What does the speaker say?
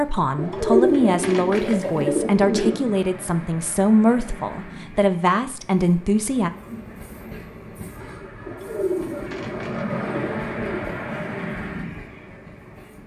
Thereupon, Ptolemaeus lowered his voice and articulated something so mirthful that a vast and enthusiastic